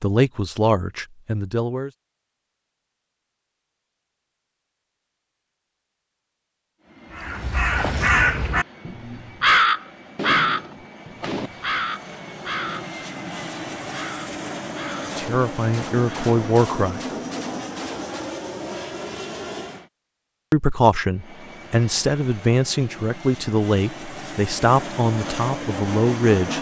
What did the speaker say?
The lake was large, and the Delawares terrifying Iroquois war cry. Precaution, and instead of advancing directly to the lake, they stopped on the top of a low ridge